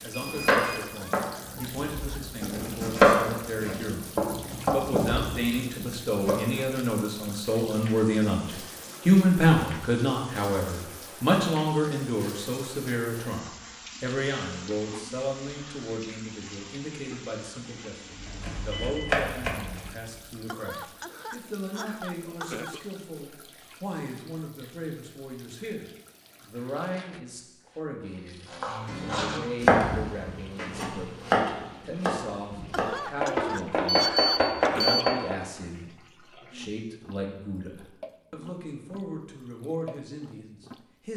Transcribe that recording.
As Uncle performed, he pointed with his finger towards the solitary hero, but without deigning to bestow any other notice on so unworthy an object. Human power could not, however, much longer endure so severe a trial. Every eye rolled sullenly toward the individual indicated by the simple gesture. The low hand passed through the crowd. If the Lenape are so skillful, why is one of the bravest warriors here? The rhyme is corrugated in the way the wrapping is split. Semi-soft, powder-smoking, lovely acid, shaped like Gouda. Looking forward to reward his Indians.